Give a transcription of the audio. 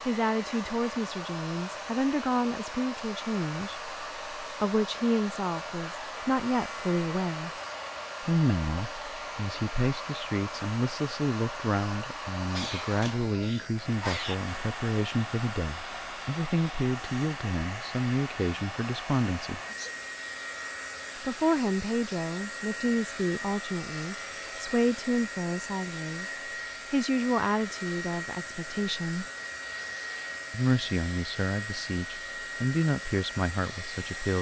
His attitude towards Mr. Jones had undergone a spiritual change, of which he himself was not yet fully aware. And now, as he paced the streets and listlessly looked round on the gradually increasing bustle in preparation for the day, everything appeared to yield to him some new occasion for despondency. Before him, Pedro, lifting his feet alternately, swayed to and fro sideways, his usual attitude of expectation. Have mercy on me, sir, I beseech, and do not pierce my heart with such appeals